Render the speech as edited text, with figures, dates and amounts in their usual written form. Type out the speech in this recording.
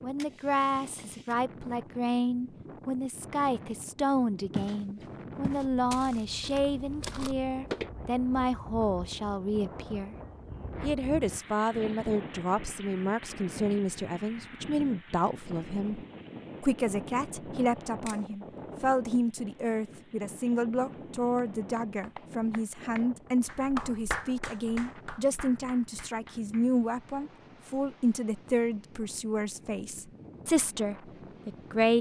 When the grass is ripe like grain, when the skyke is stoned again, when the lawn is shaven clear, then my whole shall reappear. He had heard his father and mother drop some remarks concerning Mr. Evans, which made him doubtful of him. Quick as a cat, he leapt upon him, felled him to the earth with a single blow, tore the dagger from his hand, and sprang to his feet again, just in time to strike his new weapon full into the third pursuer's face. Sister, the great